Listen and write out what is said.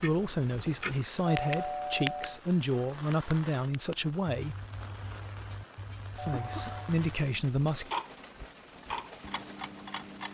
You will also notice that his side head, cheeks and jaw run up and down in such a way, face, an indication of the muscular